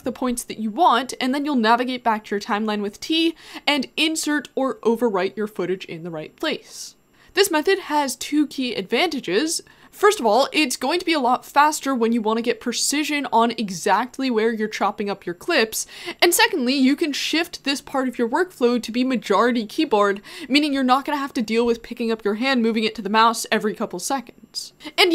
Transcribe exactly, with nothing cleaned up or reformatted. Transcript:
the points that you want, and then you'll navigate back to your timeline with T and insert or overwrite your footage in the right place. This method has two key advantages. First of all, it's going to be a lot faster when you want to get precision on exactly where you're chopping up your clips, and secondly, you can shift this part of your workflow to be majority keyboard, meaning you're not going to have to deal with picking up your hand, moving it to the mouse every couple seconds. And